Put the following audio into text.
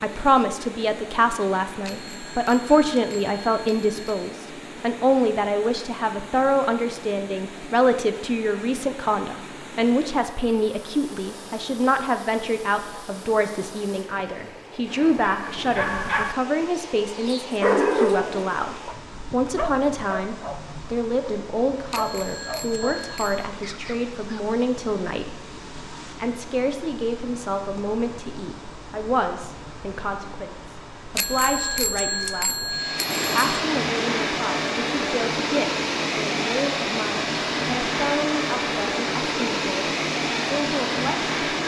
I promised to be at the castle last night, but unfortunately I felt indisposed, and only that I wished to have a thorough understanding relative to your recent conduct, and which has pained me acutely. I should not have ventured out of doors this evening either. He drew back, shuddering, and covering his face in his hands, he wept aloud. Once upon a time, there lived an old cobbler who worked hard at his trade from morning till night, and scarcely gave himself a moment to eat. I was, in consequence, obliged to write you last night, asking a written reply which you failed to give, in a word of mine that has thoroughly outdone and estimated, into a flesh